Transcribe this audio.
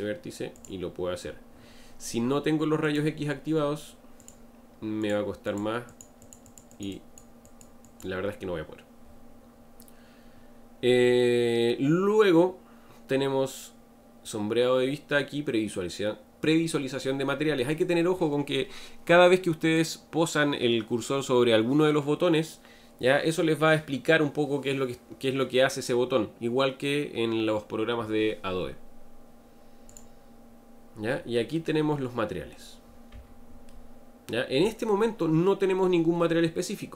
vértice y lo puedo hacer. Si no tengo los rayos X activados, me va a costar más y la verdad es que no voy a poder. Luego tenemos sombreado de vista aquí, previsualización de materiales. Hay que tener ojo con que cada vez que ustedes posan el cursor sobre alguno de los botones, ya eso les va a explicar un poco qué es lo que hace ese botón, igual que en los programas de Adobe. ¿Ya? Y aquí tenemos los materiales. ¿Ya? En este momento no tenemos ningún material específico.